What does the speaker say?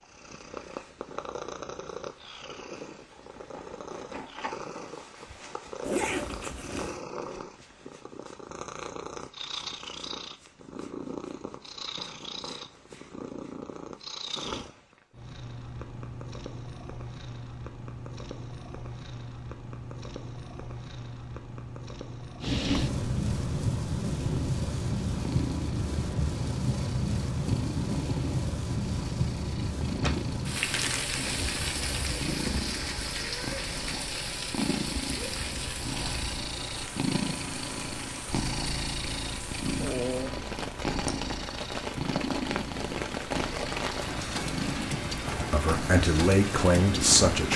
And to lay claim to such a